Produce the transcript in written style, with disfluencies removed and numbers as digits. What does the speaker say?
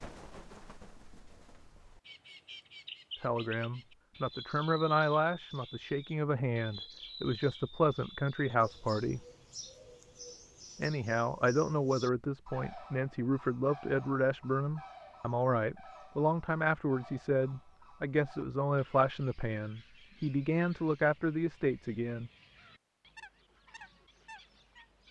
Telegram. Not the tremor of an eyelash, not the shaking of a hand. It was just a pleasant country house party. Anyhow, I don't know whether at this point Nancy Rufford loved Edward Ashburnham. I'm all right. A long time afterwards he said, I guess it was only a flash in the pan. He began to look after the estates again.